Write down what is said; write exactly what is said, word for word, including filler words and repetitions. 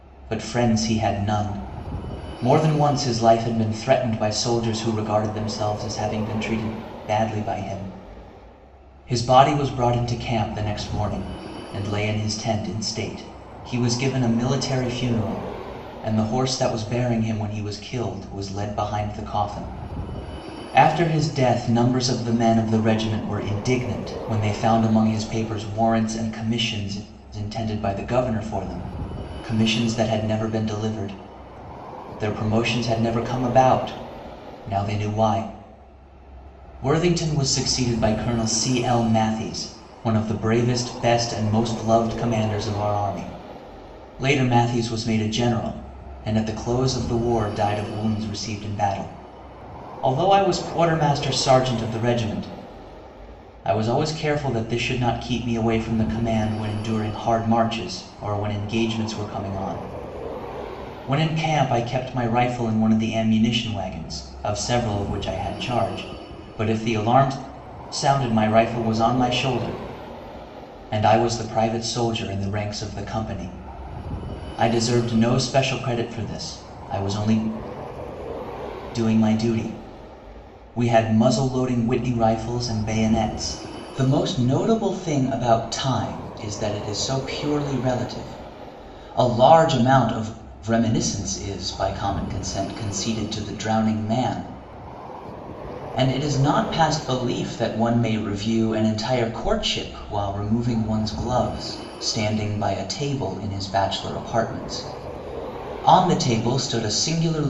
but friends he had none. More than once his life had been threatened by soldiers who regarded themselves as having been treated badly by him. His body was brought into camp the next morning and lay in his tent in state. He was given a military funeral, and the horse that was bearing him when he was killed was led behind the coffin. After his death, numbers of the men of the regiment were indignant when they found among his papers warrants and commissions intended by the governor for them, commissions that had never been delivered. Their promotions had never come about. Now they knew why. Worthington was succeeded by Colonel C L Matthews, one of the bravest, best, and most loved commanders of our army. Later, Matthews was made a general, and at the close of the war died of wounds received in battle. Although I was quartermaster sergeant of the regiment, I was always careful that this should not keep me away from the command when enduring hard marches or when engagements were coming on. When in camp, I kept my rifle in one of the ammunition wagons, of several of which I had charge, but if the alarm sounded, my rifle was on my shoulder, and I was the private soldier in the ranks of the company. I deserved no special credit for this. I was only doing my duty. We had muzzle-loading Whitney rifles and bayonets. The most notable thing about time is that it is so purely relative. A large amount of reminiscence is, by common consent, conceded to the drowning man. And it is not past belief that one may review an entire courtship while removing one's gloves, standing by a table in his bachelor apartments. On the table stood a singular